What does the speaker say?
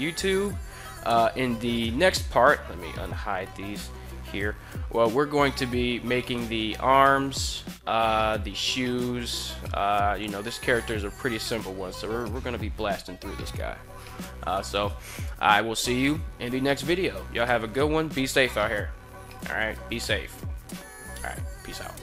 YouTube. In the next part, let me unhide these here. Well, we're going to be making the arms, the shoes. You know, this character is a pretty simple one, so we're going to be blasting through this guy. So I will see you in the next video. Y'all have a good one. Be safe out here. Alright, be safe. Alright, peace out.